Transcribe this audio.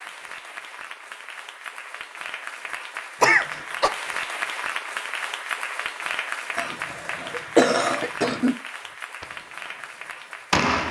(no speech)